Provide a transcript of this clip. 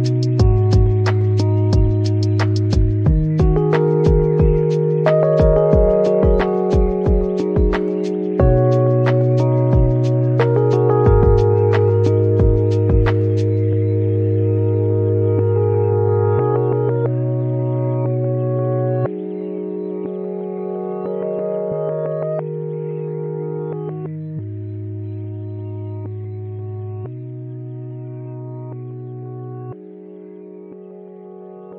(no speech)